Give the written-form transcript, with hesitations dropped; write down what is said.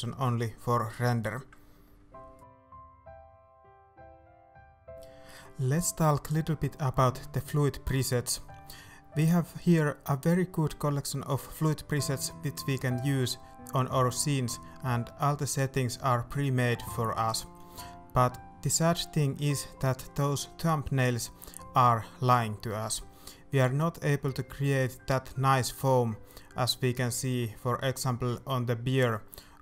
only for render. Let's talk a little bit about the fluid presets. We have here a very good collection of fluid presets which we can use on our scenes, and all the settings are pre-made for us. But the sad thing is that those thumbnails are lying to us. We are not able to create that nice foam as we can see, for example, on the beer